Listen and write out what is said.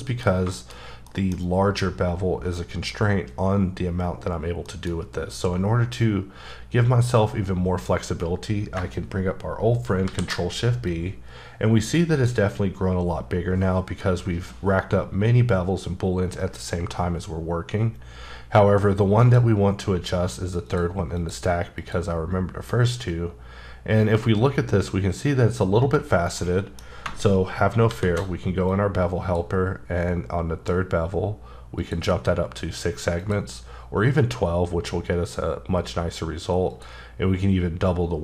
because the larger bevel is a constraint on the amount that I'm able to do with this. So in order to give myself even more flexibility, I can bring up our old friend Control-Shift-B, and we see that it's definitely grown a lot bigger now because we've racked up many bevels and booleans at the same time as we're working. However, the one that we want to adjust is the third one in the stack because I remember the first two. And if we look at this, we can see that it's a little bit faceted. So have no fear, we can go in our bevel helper, and on the third bevel, we can jump that up to 6 segments or even 12, which will get us a much nicer result. And we can even double the